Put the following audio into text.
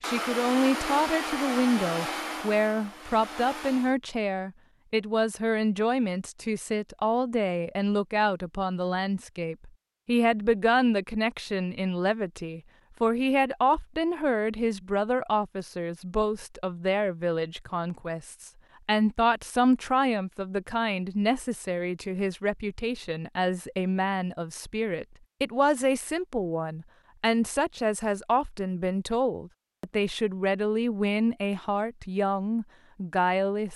She could only totter to the window, where, propped up in her chair, it was her enjoyment to sit all day and look out upon the landscape. He had begun the connection in levity, for he had often heard his brother officers boast of their village conquests, and thought some triumph of the kind necessary to his reputation as a man of spirit. It was a simple one, and such as has often been told, that they should readily win a heart young, guileless,